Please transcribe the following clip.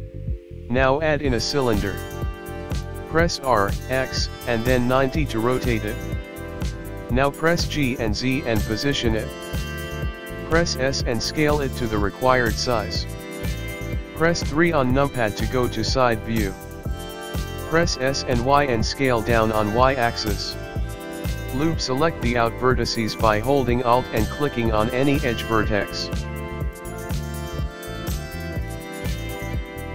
Now add in a cylinder. Press R, X, and then 90 to rotate it. Now press G and Z and position it. Press S and scale it to the required size. Press 3 on numpad to go to side view. Press S and Y and scale down on Y-axis. Loop select the out vertices by holding Alt and clicking on any edge vertex.